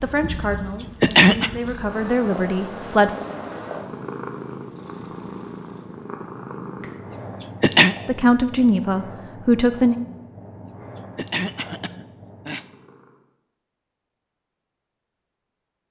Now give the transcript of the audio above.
The French cardinals, as they recovered their liberty, fled. The Count of Geneva, who took the name.